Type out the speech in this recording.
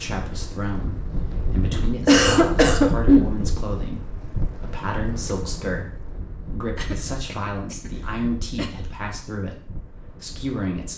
trap was thrown, and between its jaws was part of woman's clothing, a patterned silk skirt, gripped with such violence that the iron teeth had passed through it, skewering its